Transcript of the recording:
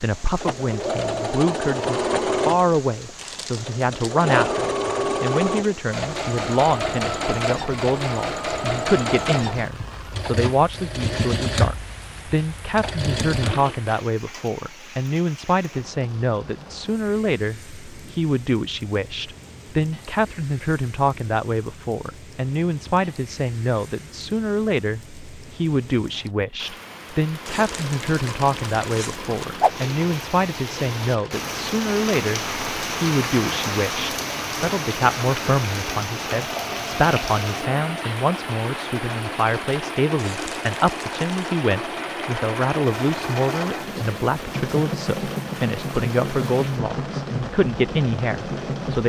Then a puff of wind came and blew Curdken far away, so that he had to run after it. And when he returned, he had long finished putting up for Golden Locks, and he couldn't get any hair. So they watched the geese till it was dark. Then Captain had heard him talking that way before, and knew in spite of his saying no that sooner or later he would do what she wished. Then Catherine had heard him talking that way before, and knew in spite of his saying no that sooner or later he would do what she wished. Then Catherine had heard him talking that way before, and knew in spite of his saying no that sooner or later he would do what she wished. Settled the cap more firmly upon his head, spat upon his hands, and once more, stooping in the fireplace, gave a leap, and up the chimney he went, with a rattle of loose mortar and a black trickle of soap, finished putting up for Golden Locks, and couldn't get any hair, so they